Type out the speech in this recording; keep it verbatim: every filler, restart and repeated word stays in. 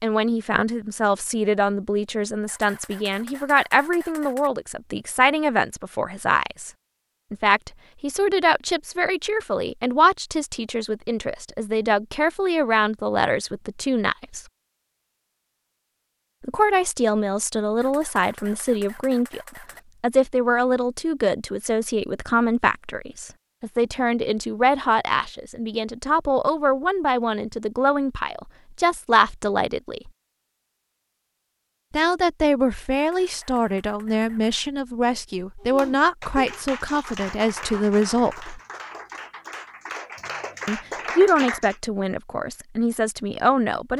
And when he found himself seated on the bleachers and the stunts began, he forgot everything in the world except the exciting events before his eyes. In fact, he sorted out chips very cheerfully and watched his teachers with interest as they dug carefully around the letters with the two knives. The Cordi steel mills stood a little aside from the city of Greenfield, as if they were a little too good to associate with common factories, as they turned into red-hot ashes and began to topple over one by one into the glowing pile. Jess laughed delightedly. Now that they were fairly started on their mission of rescue, they were not quite so confident as to the result. You don't expect to win, of course, and he says to me, oh no, but